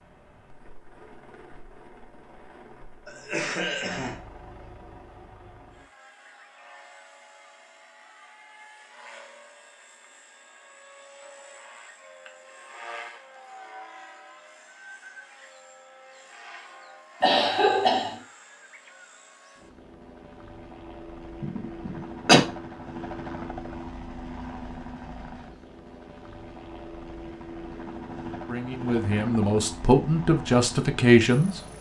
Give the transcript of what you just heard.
Bringing with him the most potent of justifications,